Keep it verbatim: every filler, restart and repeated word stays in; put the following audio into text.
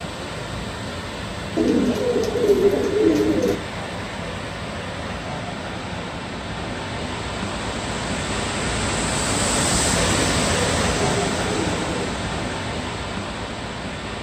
(no speech)